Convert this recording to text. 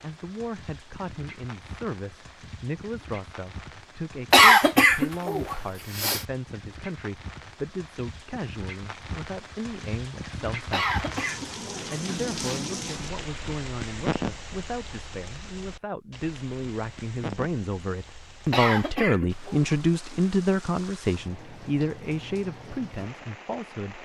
As the war had caught him in service, Nicholas Rostov took a prolonged part in the defense of his country, but did so casually, without any aim at self-sacrifice. And he therefore looked at what was going on in Russia without despair, and without dismally racking his brains over it. Involuntarily introduced into their conversation either a shade of pretense and falsehood,